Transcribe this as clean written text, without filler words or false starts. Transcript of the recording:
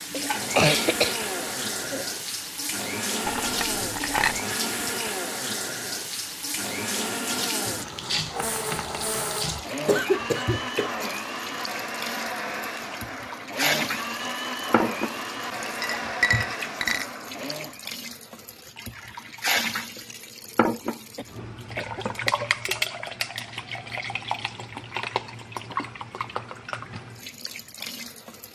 (no speech)